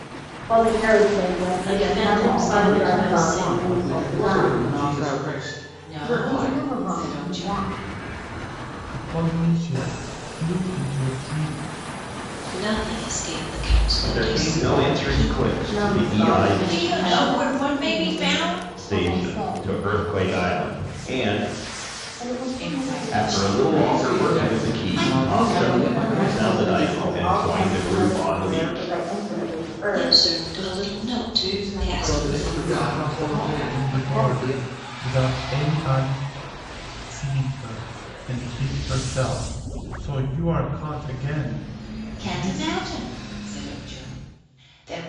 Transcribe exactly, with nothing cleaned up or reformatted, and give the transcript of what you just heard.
Well, the carriage was like a phantom side Nothing escaped the council. There can be no answering quick. The E I what may be found? Station to Earthquake Island. And after a little longer working with the key, also now that I and twined the group on the beach. Then soon got a little note to the accident. Without any time seeing her and keep herself. So you are caught again. Can't imagine.